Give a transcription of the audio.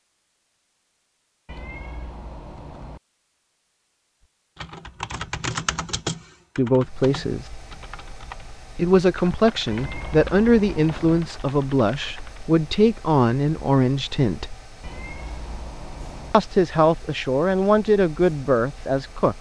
To both places. It was a complexion that under the influence of a blush would take on an orange tint. He lost his health ashore and wanted a good berth as cook.